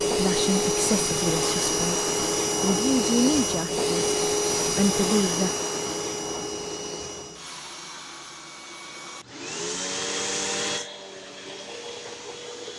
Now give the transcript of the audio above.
blushing excessively as she spoke. "Would you do me justice and believe that?"